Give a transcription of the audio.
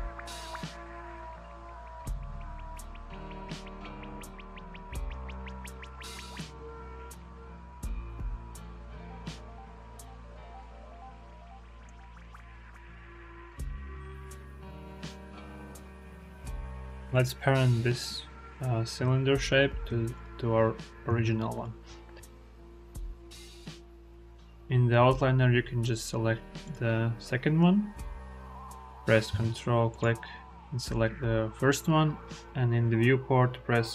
Let's parent this cylinder shape to our original one. In the outliner you can just select the second one, press Ctrl, click and select the first one, and in the viewport press